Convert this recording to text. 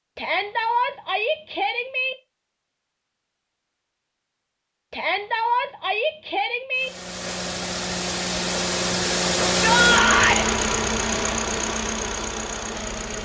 $10? Are you kidding me? $10? Are you kidding me? God!